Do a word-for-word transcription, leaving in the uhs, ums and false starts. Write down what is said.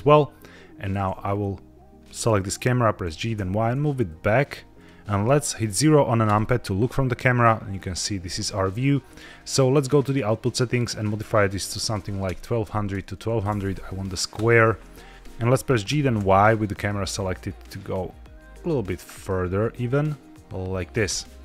well. And now I will select this camera, press G, then Y, and move it back. And let's hit zero on a numpad to look from the camera, and you can see this is our view. So let's go to the output settings and modify this to something like twelve hundred to twelve hundred. I want the square. And let's press G, then Y with the camera selected to go a little bit further even, like this.